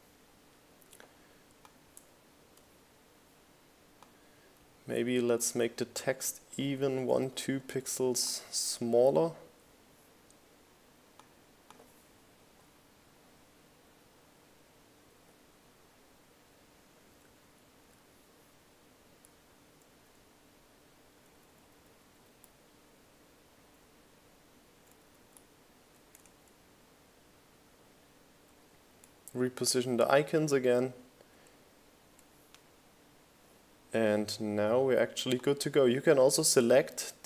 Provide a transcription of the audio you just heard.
Maybe let's make the text even 1-2 pixels smaller. Reposition the icons again. And now we're actually good to go. You can also select